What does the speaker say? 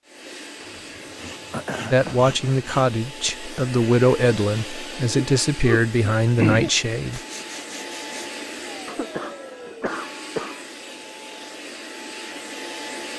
Sat watching the cottage of the widow Edlin as it disappeared behind the nightshade.